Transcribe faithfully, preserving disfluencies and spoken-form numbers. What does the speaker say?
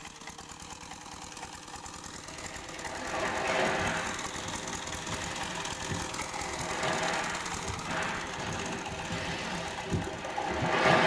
(no speech)